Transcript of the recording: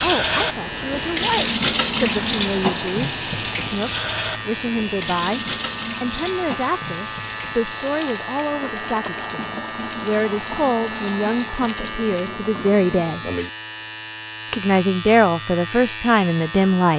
"Oh, I thought she was your wife," said the familiar Goose to Snook, wishing him good bye; and 10 minutes after, the story was all over the Stock Exchange, where it is told when young Pump appears to this very day, recognizing Darrell for the first time in the dim light.